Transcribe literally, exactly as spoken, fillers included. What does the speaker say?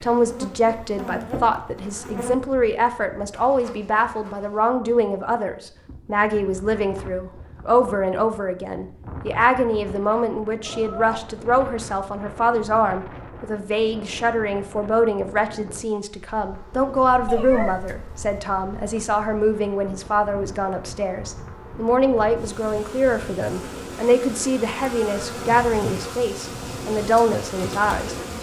Tom was dejected by the thought that his exemplary effort must always be baffled by the wrongdoing of others. Maggie was living through, over and over again, the agony of the moment in which she had rushed to throw herself on her father's arm, with a vague, shuddering foreboding of wretched scenes to come. "Don't go out of the room, Mother," said Tom, as he saw her moving when his father was gone upstairs. The morning light was growing clearer for them, and they could see the heaviness gathering in his face and the dullness in his eyes.